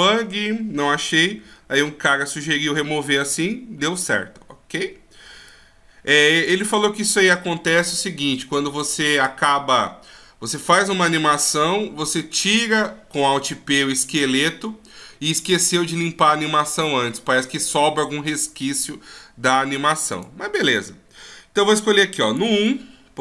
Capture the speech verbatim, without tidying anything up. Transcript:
bug, não achei. Aí um cara sugeriu remover assim, deu certo, ok? É, ele falou que isso aí acontece o seguinte, quando você acaba, você faz uma animação, você tira com Alt P o esqueleto e esqueceu de limpar a animação antes. Parece que sobra algum resquício da animação, mas beleza. Então eu vou escolher aqui, ó, no um.